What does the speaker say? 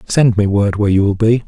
Send me word where you will be.